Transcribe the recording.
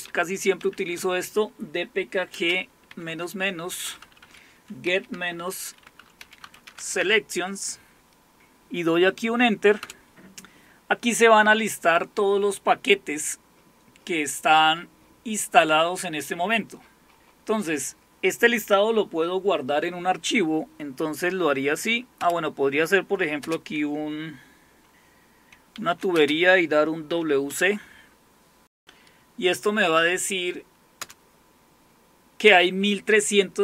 Casi siempre utilizo esto, dpkg get selections, y doy aquí un enter. Aquí se van a listar todos los paquetes que están instalados en este momento. Entonces este listado lo puedo guardar en un archivo, entonces lo haría así. Bueno, podría ser por ejemplo aquí una tubería y dar un wc, y esto me va a decir que hay 1300